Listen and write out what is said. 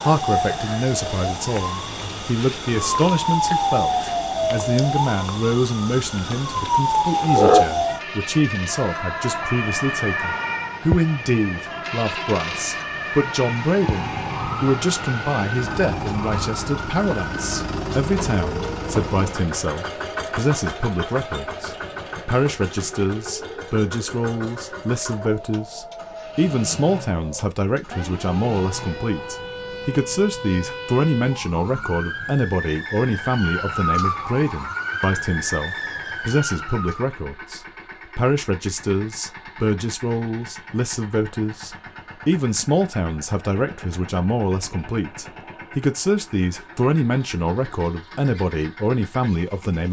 Harker affected no surprise at all. He looked the astonishment he felt as the younger man rose and motioned him to the comfortable easy-chair which he himself had just previously taken. "Who indeed?" laughed Bryce. "But John Braden, who had just come by his death in Leicester Paradise." "Every town," said Bryce to himself, "possesses public records. Parish registers, burgess rolls, lists of voters. Even small towns have directories which are more or less complete. He could search these for any mention or record of anybody or any family of the name of Braden." Bryce to himself, "possesses public records. Parish registers, burgess rolls, lists of voters. Even small towns have directories which are more or less complete. He could search these for any mention or record of anybody or any family of the name